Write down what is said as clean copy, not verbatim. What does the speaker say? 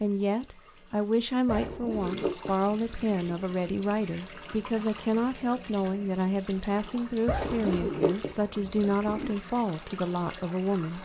And yet I wish I might for once borrow the pen of a ready writer, because I cannot help knowing that I have been passing through experiences such as do not often fall to the lot of a woman.